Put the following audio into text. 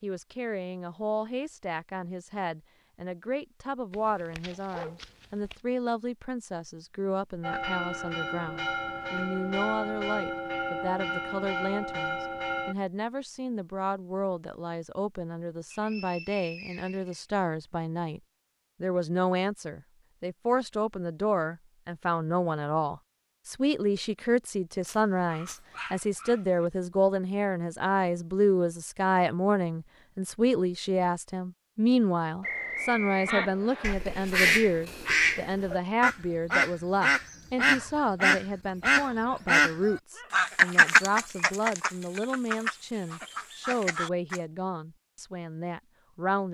He was carrying a whole haystack on his head and a great tub of water in his arms. And the 3 lovely princesses grew up in that palace underground, and knew no other light but that of the colored lanterns, and had never seen the broad world that lies open under the sun by day and under the stars by night. There was no answer. They forced open the door and found no one at all. Sweetly she curtsied to Sunrise, as he stood there with his golden hair and his eyes blue as the sky at morning, and sweetly she asked him. Meanwhile, Sunrise had been looking at the end of the beard, the end of the half-beard that was left, and he saw that it had been torn out by the roots, and that drops of blood from the little man's chin showed the way he had gone. This way and that, round